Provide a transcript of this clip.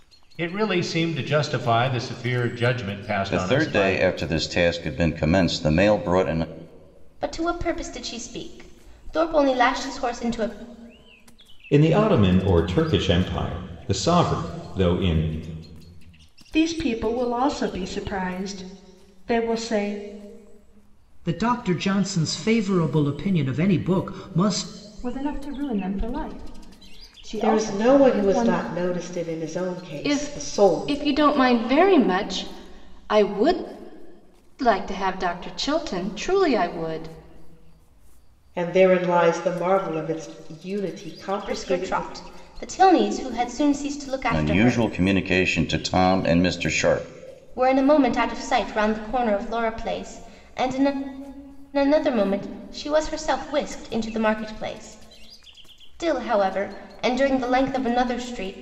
It really seemed to justify the severe judgment passed on us. The third day after this task had been commenced, the male brought in... But to what purpose did she speak? Thorpe only lashed his horse into a... In the Ottoman or Turkish Empire, the sovereign, though in... These people will also be surprised. They will say... that Dr. Johnson's favorable opinion of any book was enough to ruin them for life. There is no one who has not noticed it in his own case, the soul. If you don't mind very much, I would like to have Dr. Chilton. Truly I would. And therein lies the marvel of its unity, complicated. The Tilneys, who had soon ceased to look after unusual her, communication to Tom and Mr. Sharp, were in a moment out of sight round the corner of Laura Place, and in another moment she was herself whisked into the marketplace. Still, however, and during the length of another street,